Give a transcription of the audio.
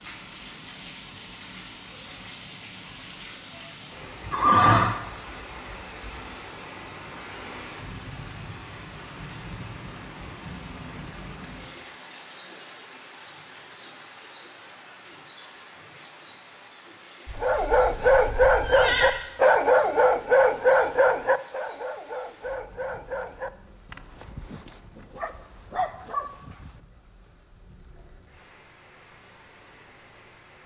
(no speech)